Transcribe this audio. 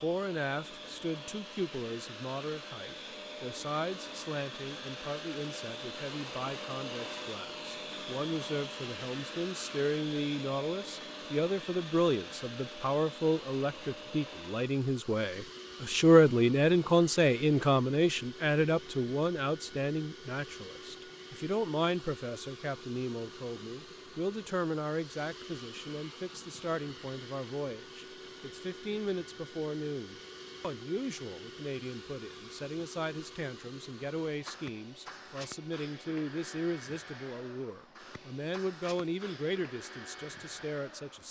Fore and aft stood two cupolas of moderate height, their sides slanting and partly inset with heavy biconvex glass, one reserved for the helmsman steering the Nautilus, the other for the brilliance of the powerful electric beacon lighting his way. Assuredly, Ned and Conseil in combination added up to one outstanding naturalist. "If you don't mind, Professor," Captain Nemo told me, "we'll determine our exact position and fix the starting point of our voyage. It's 15 minutes before noon." "Unusual," the Canadian put in, setting aside his tantrums and getaway schemes while submitting to this irresistible allure. A man would go an even greater distance just to stare at such a